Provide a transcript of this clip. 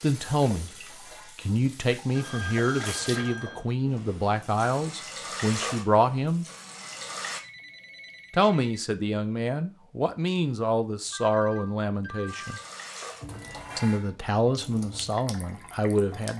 Then tell me, can you take me from here to the city of the Queen of the Black Isles, whence you brought him?" "Tell me," said the young man, "what means all this sorrow and lamentation?" "Under the talisman of Solomon, I would have had